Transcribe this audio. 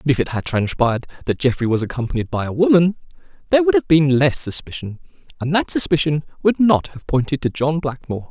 If it had transpired that Jeffrey was accompanied by a woman, there would have been less suspicion, and that suspicion would not have pointed to John Blackmore.